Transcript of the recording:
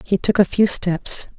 He took a few steps,